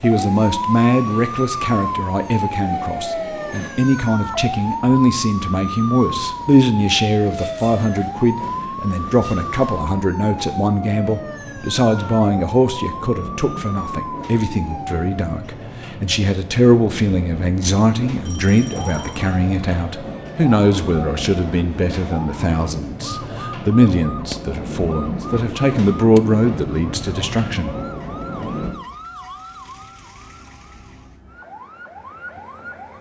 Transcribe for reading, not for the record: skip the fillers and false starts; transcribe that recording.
He was the most mad, reckless character I ever came across, and any kind of checking only seemed to make him worse. Losing your share of the 500 quid and then dropping a couple of hundred notes at one gamble, besides buying a horse you could have took for nothing. Everything looked very dark, and she had a terrible feeling of anxiety and dread about the carrying it out. Who knows whether I should have been better than the thousands, the millions that have fallen, that have taken the broad road that leads to destruction.